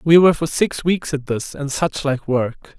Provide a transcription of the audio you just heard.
We were for 6 weeks at this and such like work.